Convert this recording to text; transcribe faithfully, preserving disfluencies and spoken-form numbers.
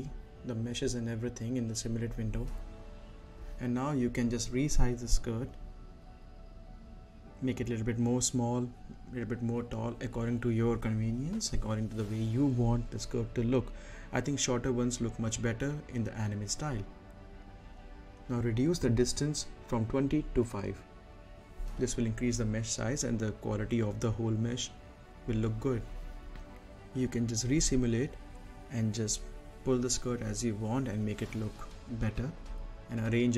the meshes and everything in the simulate window. And now you can just resize the skirt, make it a little bit more small, a little bit more tall, according to your convenience, according to the way you want the skirt to look. I think shorter ones look much better in the anime style. Now reduce the distance from twenty to five. This will increase the mesh size and the quality of the whole mesh will look good. You can just resimulate and just pull the skirt as you want and make it look better and arrange